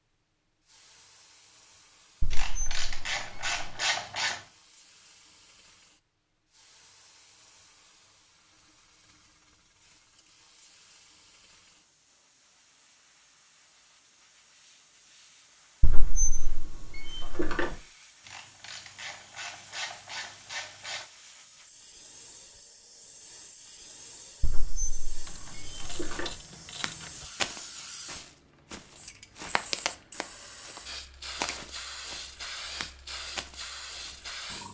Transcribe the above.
(no speech)